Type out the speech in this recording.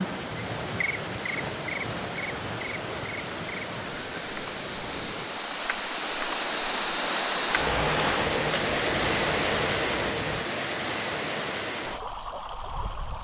(no speech)